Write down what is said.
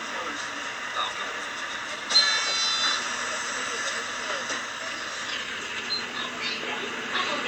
(no speech)